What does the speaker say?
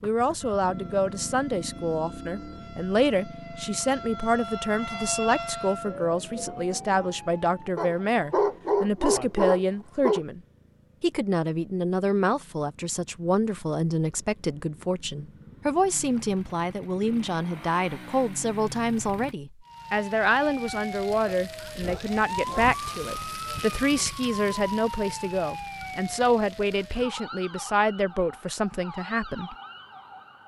We were also allowed to go to Sunday school oftener, and later, she sent me part of the term to the select school for girls recently established by Dr. Vermeer, an Episcopalian clergyman. He could not have eaten another mouthful after such wonderful and unexpected good fortune. Her voice seemed to imply that William John had died of cold several times already. As their island was underwater, and they could not get back to it, the three Skeezers had no place to go, and so had waited patiently beside their boat for something to happen.